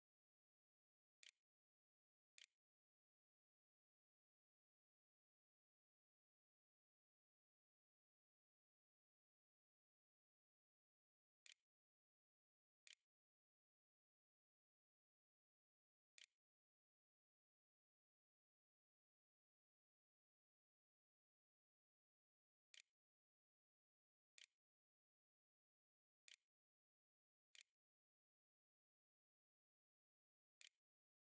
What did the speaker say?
(no speech)